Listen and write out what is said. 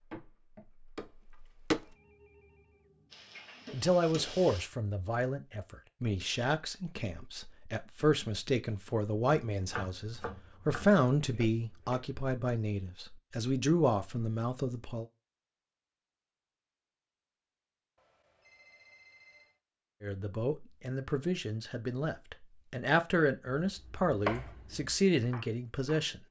until I was hoarse from the violent effort. Many shacks and camps, at first mistaken for the white man's houses, were found to be occupied by natives. As we drew off from the mouth of the Polaris, the boat and the provisions had been left, and after an earnest parley succeeded in getting possession.